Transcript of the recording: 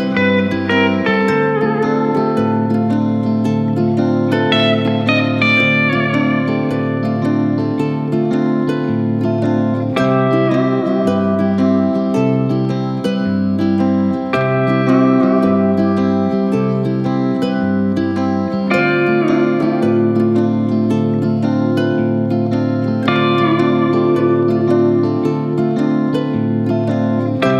(no speech)